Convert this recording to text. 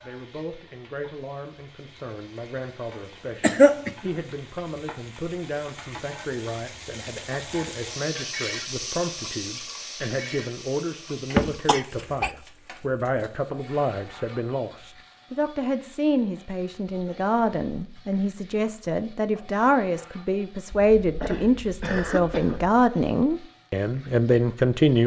They were both in great alarm and concern, my grandfather especially. He had been prominent in putting down some factory riots and had acted as magistrate with promptitude and had given orders to the military to fire, whereby a couple of lives had been lost. The doctor had seen his patient in the garden, and he suggested that if Darius could be persuaded to interest himself in gardening, and then continue